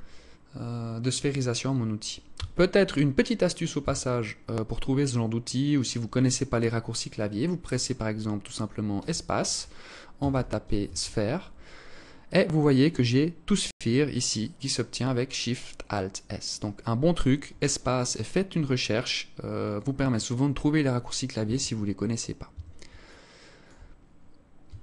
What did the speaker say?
de sphérisation à mon outil. Peut-être une petite astuce au passage pour trouver ce genre d'outil, ou si vous ne connaissez pas les raccourcis clavier, vous pressez par exemple tout simplement espace, on va taper sphère, et vous voyez que j'ai tout sphere ici qui s'obtient avec Shift Alt S. Donc un bon truc, espace et faites une recherche, vous permet souvent de trouver les raccourcis clavier si vous ne les connaissez pas.